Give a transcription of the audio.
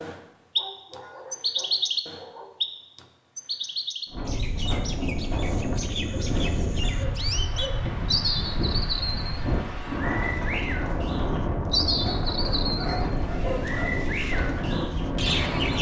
(no speech)